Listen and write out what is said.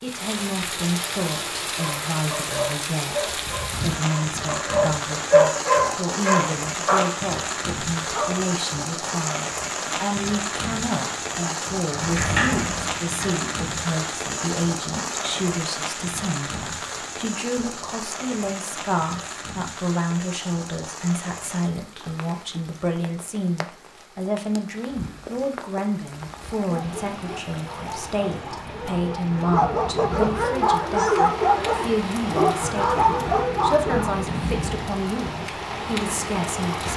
It had not been thought advisable as yet that Mansfield Gardens or even break off the constellation required, and we cannot therefore refuse to see the courtesy the agent she wishes to send her. She drew her costly lace scarf up around her shoulders and sat silently watching the brilliant scene, as if in a dream. Lord Grenville, Foreign Secretary of State, paid him marked but frigid deference. Fear you were mistaken. Chauvelin's eyes were fixed upon you. He was scarce enough to